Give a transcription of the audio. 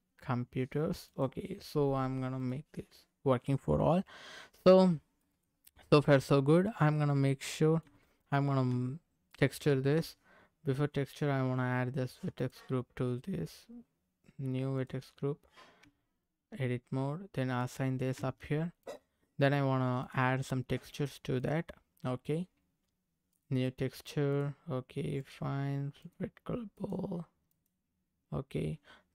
computers. Okay, so I'm gonna make this working for all. So far so good. I'm gonna make sure I'm gonna texture this. Before texture, I want to add this vertex group to this new vertex group, edit mode, then assign this up here. Then I want to add some textures to that. Okay, new texture. Okay, fine, red color ball. Okay,